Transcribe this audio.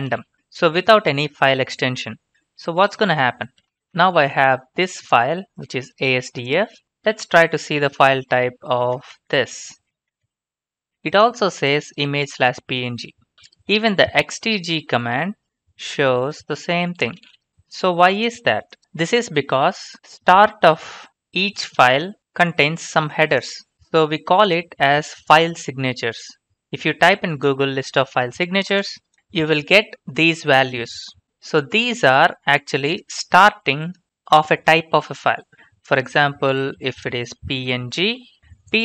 random, so without any file extension. So what's going to happen? Now I have this file which is ASDF. Let's try to see the file type of this. It also says image/png. Even the xtg command shows the same thing. So why is that? This is because start of each file contains some headers. So we call it as file signatures. If you type in Google list of file signatures, you will get these values. So these are actually starting of a type of a file. For example, if it is PNG